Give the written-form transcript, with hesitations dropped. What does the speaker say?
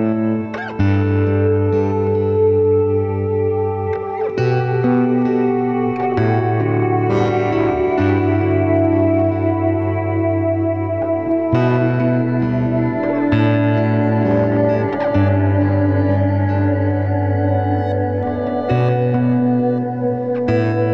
(no speech)